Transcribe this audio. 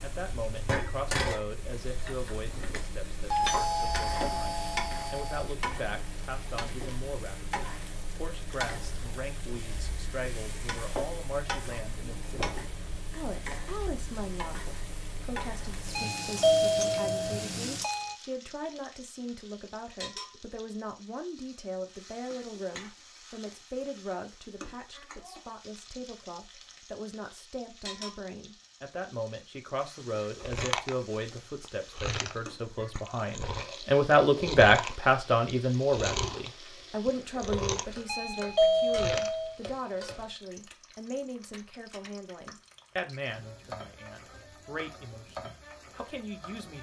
At that moment, he crossed the road as if to avoid the footsteps that were behind, and without looking back, passed on even more rapidly. Forked grass and rank weeds straggled over all the marshy land in the vicinity. Alice, my love, protested the sweet-faced Griffin agitatedly. She had tried not to seem to look about her, but there was not one detail of the bare little room, from its faded rug to the patched but spotless tablecloth, that was not stamped on her brain. At that moment, she crossed the road as if to avoid the footsteps that she heard so close behind, and without looking back, passed on even more rapidly. I wouldn't trouble you, but he says they're peculiar, the daughter especially, and may need some careful handling. That man, returned my aunt. Great emotion. How can you use me